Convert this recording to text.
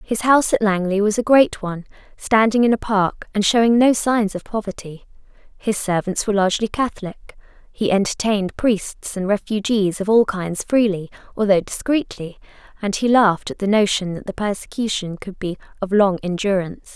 His house at Langley was a great one, standing in a park and showing no signs of poverty. His servants were largely Catholic. He entertained priests and refugees of all kinds freely, although discreetly, and he laughed at the notion that the persecution could be of long endurance.